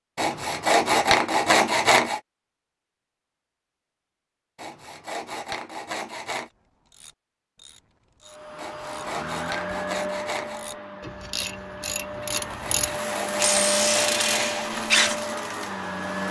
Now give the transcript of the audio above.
(no speech)